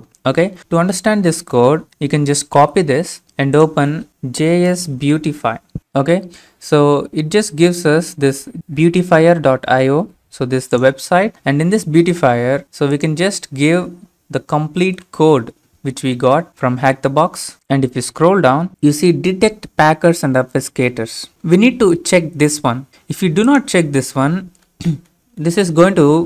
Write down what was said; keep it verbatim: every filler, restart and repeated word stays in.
Okay, to understand this code, you can just copy this and open J S Beautify. Okay, so it just gives us this beautifier dot i o. So this is the website, and in this beautifier, so we can just give the complete code which we got from Hack the Box. And if you scroll down, you see detect packers and obfuscators. We need to check this one. If you do not check this one, this is going to